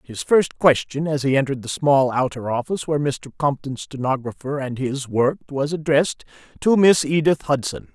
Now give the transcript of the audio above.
His first question as he entered the small outer office where Mr. Compton's stenographer and his worked was addressed to Miss Edith Hudson.